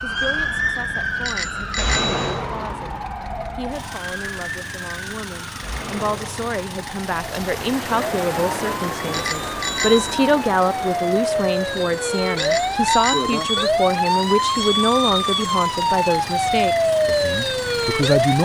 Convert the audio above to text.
His brilliant success at Florence had kept him in the closet. He had fallen in love with the wrong woman, and Baldassare had come back under incalculable circumstances. But as Tito galloped with a loose rein towards Siena, he saw a future before him in which he would no longer be haunted by those mistakes.